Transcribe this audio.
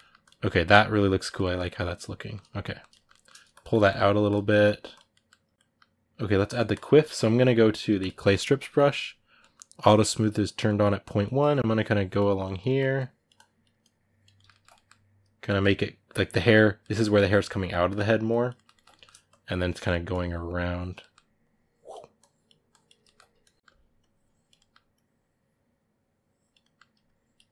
Okay, that really looks cool. I like how that's looking. Okay, pull that out a little bit. Okay, let's add the quiff. So I'm going to go to the clay strips brush. Auto smooth is turned on at 0.1. I'm going to kind of go along here. Kind of make it like the hair. This is where the hair is coming out of the head more. And then it's kind of going around.